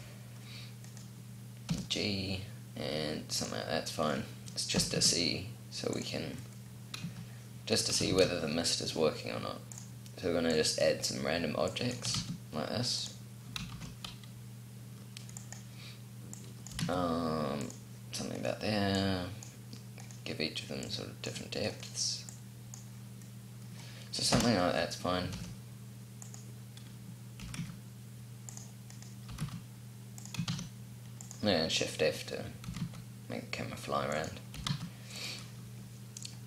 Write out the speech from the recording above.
G, and somehow that's fine. It's just to see, so we can, just to see whether the mist is working or not. So we're going to just add some random objects, like this. Something about there. Give each of them sort of different depths. So something like that's fine. Yeah, Shift F to make the camera fly around.